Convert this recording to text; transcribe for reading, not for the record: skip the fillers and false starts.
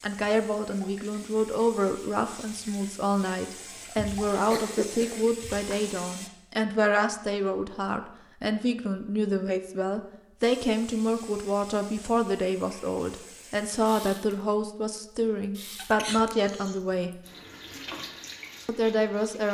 And Geierbocht and Wiglund rode over rough and smooth all night, and were out of the thick wood by day dawn. And whereas they rode hard, and Wiglund knew the ways well, they came to Mirkwood Water before the day was old, and saw that the host was stirring, but not yet on the way. Their divers